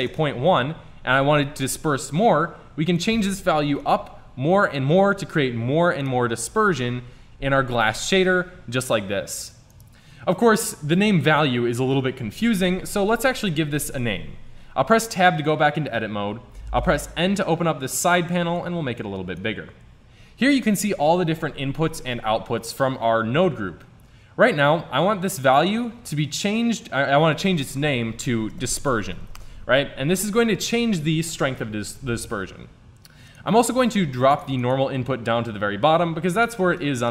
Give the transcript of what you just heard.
0.1, and I wanted to disperse more, we can change this value up more and more to create more and more dispersion in our glass shader, just like this. Of course, the name value is a little bit confusing, so let's actually give this a name. I'll press Tab to go back into edit mode. I'll press N to open up this side panel, and we'll make it a little bit bigger. Here you can see all the different inputs and outputs from our node group. Right now, I want this value to be changed. I want to change its name to dispersion, right? And this is going to change the strength of the dispersion. I'm also going to drop the normal input down to the very bottom because that's where it is on